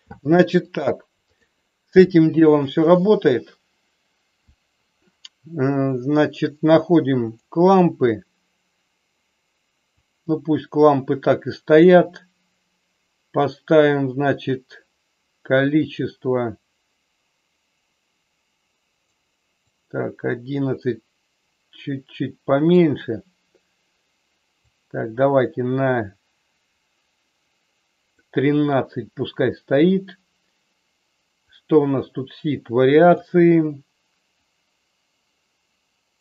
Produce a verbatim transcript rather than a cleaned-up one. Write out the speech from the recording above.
Значит так, с этим делом все работает. Значит, находим клампы. Ну пусть клампы так и стоят. Поставим, значит, количество. Так, одиннадцать, чуть-чуть поменьше. Так, давайте на тринадцать пускай стоит. Что у нас тут сит? Вариации.